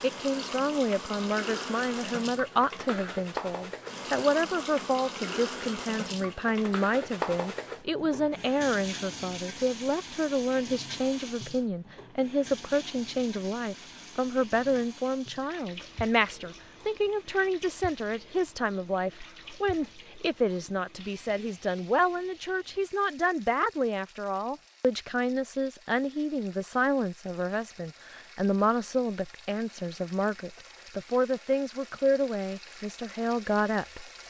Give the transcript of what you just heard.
It came strongly upon Margaret's mind that her mother ought to have been told that whatever her faults of discontent and repining might have been, it was an error in her father to have left her to learn his change of opinion and his approaching change of life from her better informed child. And master thinking of turning dissenter at his time of life, when, if it is not to be said he's done well in the church, he's not done badly after all. Village kindnesses, unheeding the silence of her husband and the monosyllabic answers of Margaret. Before the things were cleared away, Mr. Hale got up